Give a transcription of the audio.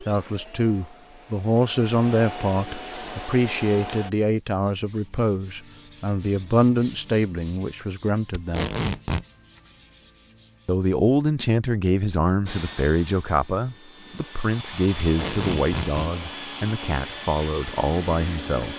Doubtless, too, the horses on their part appreciated the 8 hours of repose and the abundant stabling which was granted them. Though the old enchanter gave his arm to the fairy Jocapa, the prince gave his to the white dog, and the cat followed all by himself.